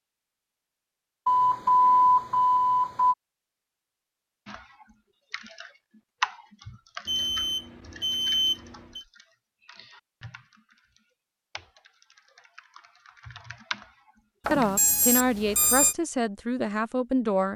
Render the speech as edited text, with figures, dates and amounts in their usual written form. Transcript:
Cut off, Thénardier thrust his head through the half-open door